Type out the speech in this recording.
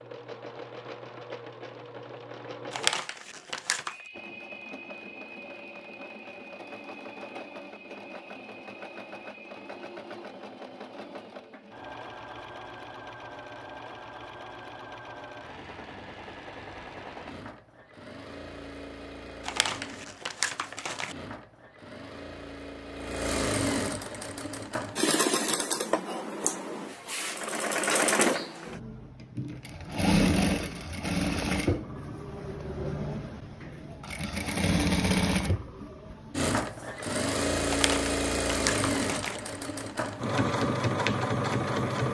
(no speech)